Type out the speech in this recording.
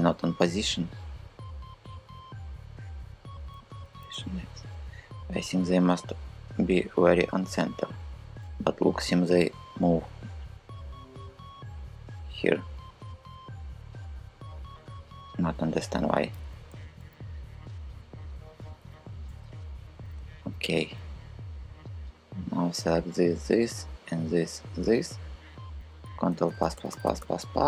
not on position. I think they must be very on center, but look, seems they move here. Not understand why. Okay, now select this, and this, Ctrl+++++,